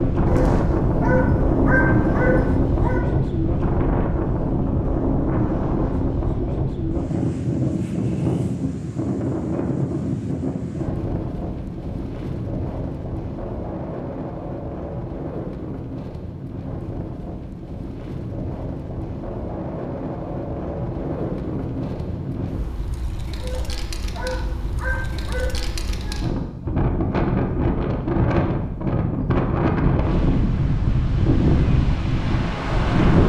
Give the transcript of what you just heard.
(no speech)